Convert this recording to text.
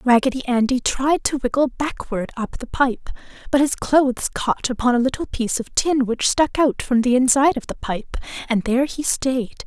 Raggedy Andy tried to wiggle backward up the pipe, but his clothes caught upon a little piece of tin which stuck out from the inside of the pipe, and there he stayed,